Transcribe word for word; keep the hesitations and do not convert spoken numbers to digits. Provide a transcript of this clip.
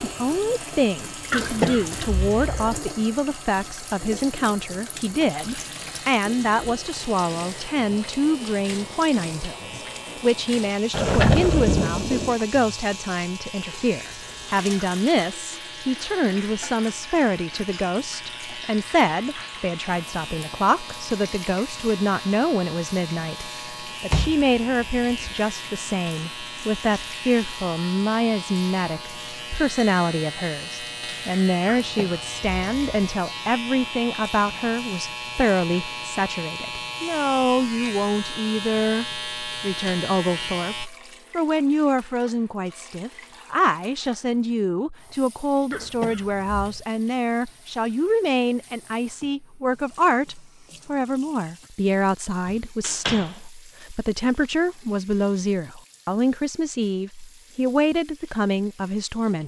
The only thing he could do to ward off the evil effects of his encounter, he did, and that was to swallow ten two-grain quinine pills, which he managed to put into his mouth before the ghost had time to interfere. Having done this, he turned with some asperity to the ghost and said they had tried stopping the clock so that the ghost would not know when it was midnight, but she made her appearance just the same, with that fearful, miasmatic personality of hers, and there she would stand until everything about her was thoroughly saturated. "No, you won't either," returned Oglethorpe, "for when you are frozen quite stiff, I shall send you to a cold storage warehouse, and there shall you remain an icy work of art forevermore." The air outside was still, but the temperature was below zero. Following Christmas Eve, he awaited the coming of his tormentor.